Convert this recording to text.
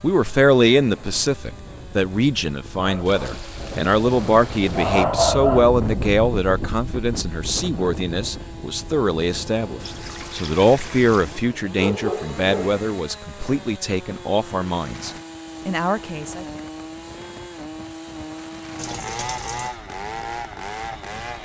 We were fairly in the Pacific, that region of fine weather, and our little barkie had behaved so well in the gale that our confidence in her seaworthiness was thoroughly established, so that all fear of future danger from bad weather was completely taken off our minds. In our case, I think